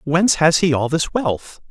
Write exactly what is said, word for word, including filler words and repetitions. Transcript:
Whence has he all this wealth?